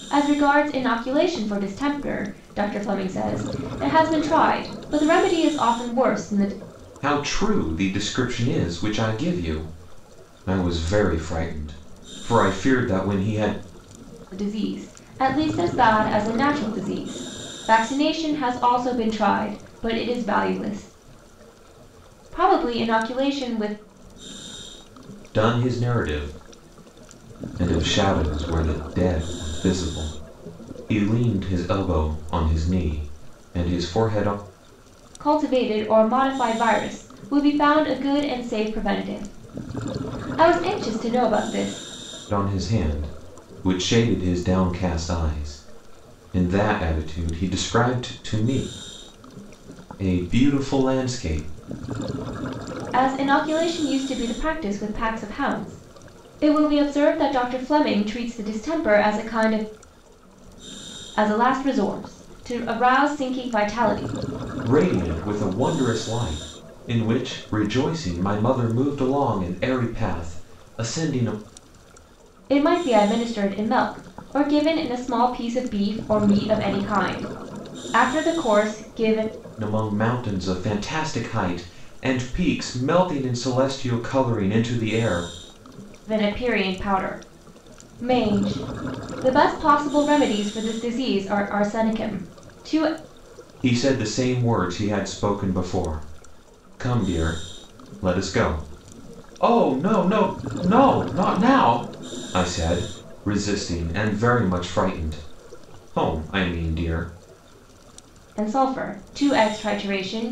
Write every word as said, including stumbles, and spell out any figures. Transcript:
As regards inoculation for distemper, Doctor Fleming says, it has been tried, but the remedy is often worse than the... How true the description is which I give you. I was very frightened, for I feared that when he had... disease, at least as bad as a natural disease. Vaccination has also been tried, but it is valueless. Probably inoculation with... Done his narrative, and of shadows where the dead were visible. He leaned his elbow on his knee, and his forehead up. Cultivated or modified virus would be found a good and safe preventative. I was anxious to know about this. On his hand, which shaded his downcast eyes. In that attitude he described to me a beautiful landscape. As inoculation used to be the practice with packs of hounds, it will be observed that Doctor Fleming treats the distemper as a kind of... as a last resort, to arouse sinking vitality. Radiant with a wondrous light, in which, rejoicing, my mother moved along an airy path, ascending a... It might be administered in milk, or given in a small piece of beef or meat of any kind. After the course, given... among mountains of fantastic height, and peaks melting in celestial coloring into the air. Vanaperian powder. Mange. The best possible remedies for this disease are arsenicum. Two... He said the same words he had spoken before. Come, dear. Let us go. Oh, no, no, no, not now, I said, resisting and very much frightened. Home, I mean, dear. And sulfur. two X trituration.